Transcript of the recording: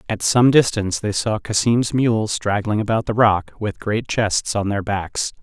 At some distance they saw Cassim's mules straggling about the rock, with great chests on their backs.